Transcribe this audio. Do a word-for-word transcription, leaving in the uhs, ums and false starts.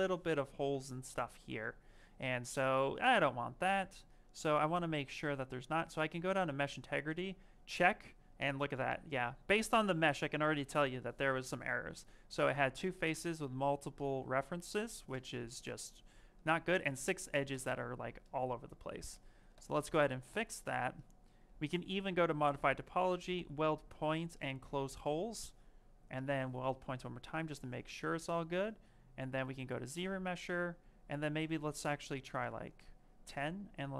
little bit of holes and stuff here. And so I don't want that. So I want to make sure that there's not. So I can go down to mesh integrity, check, and look at that. Yeah, based on the mesh, I can already tell you that there was some errors. So it had two faces with multiple references, which is just not good, and six edges that are like all over the place. So let's go ahead and fix that. We can even go to modify topology, weld points, and close holes, and then weld points one more time just to make sure it's all good. And then we can go to Z-remesher, and then maybe let's actually try like ten, and let's